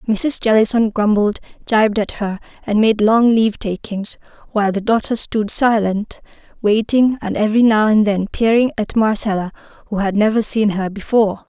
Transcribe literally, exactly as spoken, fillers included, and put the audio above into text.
Missus Jellison grumbled, jibed at her, and made long leave-takings, while the daughter stood silent, waiting and every now and then peering at Marcella, who had never seen her before.